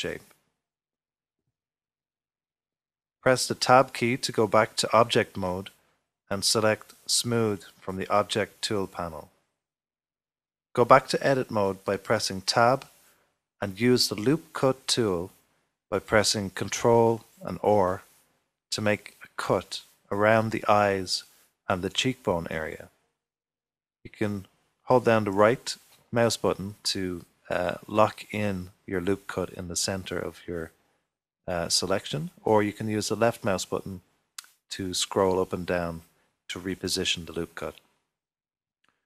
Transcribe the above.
shape. Press the Tab key to go back to Object Mode and select Smooth from the Object Tool panel. Go back to Edit Mode by pressing Tab and use the Loop Cut tool by pressing Ctrl and or to make a cut around the eyes and the cheekbone area. You can hold down the right mouse button to lock in your loop cut in the center of your selection, or you can use the left mouse button to scroll up and down to reposition the loop cut.